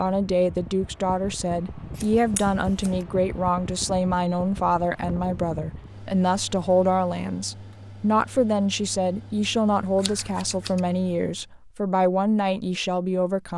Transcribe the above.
On a day the duke's daughter said, "Ye have done unto me great wrong to slay mine own father and my brother, and thus to hold our lands." "Not for then," she said, "ye shall not hold this castle for many years, for by one night ye shall be overcome.